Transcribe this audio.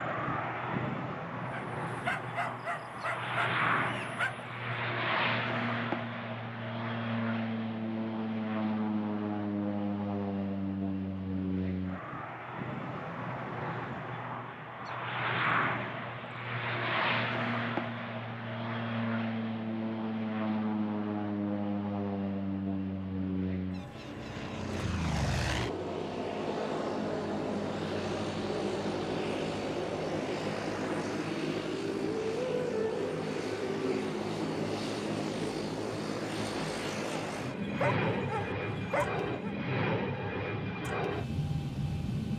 (no speech)